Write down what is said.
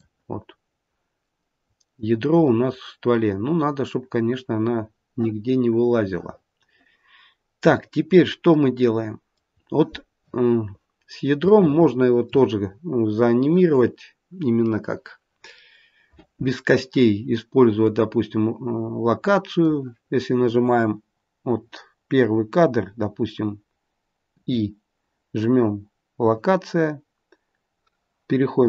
Вот. Ядро у нас в стволе. Ну, надо, чтобы, конечно, она нигде не вылазила. Так, теперь что мы делаем? Вот с ядром можно его тоже заанимировать, именно как без костей, использовать, допустим, локацию. Если нажимаем вот первый кадр, допустим, и жмем локация, переходим